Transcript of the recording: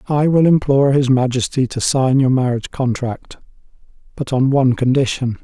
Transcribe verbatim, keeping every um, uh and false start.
I will implore His Majesty to sign your marriage contract, but on one condition.